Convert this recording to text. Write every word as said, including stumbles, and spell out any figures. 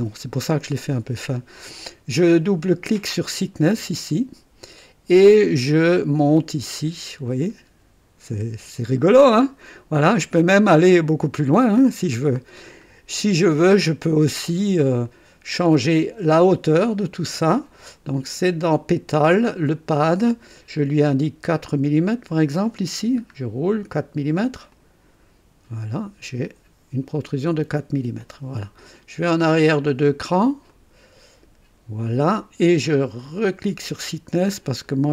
C'est pour ça que je l'ai fait un peu fin. Je double-clique sur Thickness ici et je monte ici, vous voyez, c'est rigolo, hein? Voilà, je peux même aller beaucoup plus loin hein, si je veux. Si je veux, je peux aussi euh, changer la hauteur de tout ça. Donc c'est dans Pétale, le pad, je lui indique quatre millimètres par exemple ici, je roule quatre millimètres. Voilà, j'ai une protrusion de quatre millimètres. Voilà. Je vais en arrière de deux crans. Voilà, et je reclique sur Thickness parce que moi